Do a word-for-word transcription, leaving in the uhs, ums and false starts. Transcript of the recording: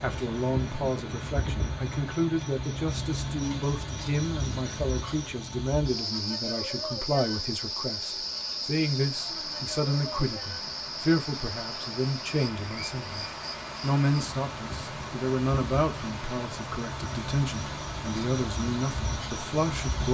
After a long pause of reflection, I concluded that the justice due both to him and my fellow creatures demanded of me that I should comply with his request. Saying this, he suddenly quitted me, fearful perhaps of any change in my sentence. No men stopped us, for there were none about from the palace of corrective detention, and the others knew nothing. The flush of